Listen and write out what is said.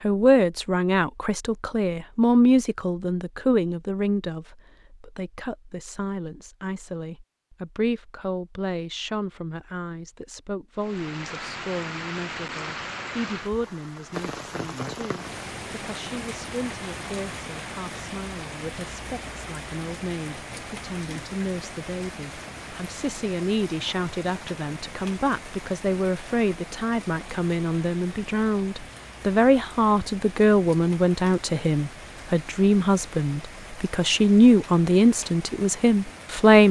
Her words rang out crystal clear, more musical than the cooing of the ringdove, but they cut the silence icily. A brief cold blaze shone from her eyes that spoke volumes of scorn immeasurable. Edie Boardman was noticing it too, because she was squinting at Gertie, half smiling, with her specs like an old maid, pretending to nurse the baby. And Sissy and Edie shouted after them to come back because they were afraid the tide might come in on them and be drowned. The very heart of the girl-woman went out to him, her dream husband, because she knew on the instant it was him. Flame